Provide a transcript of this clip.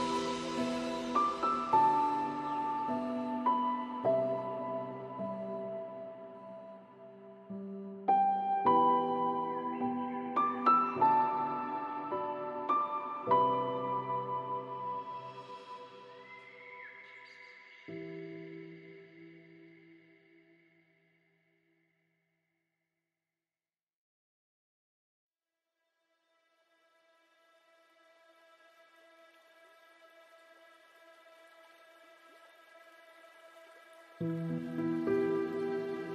(no speech)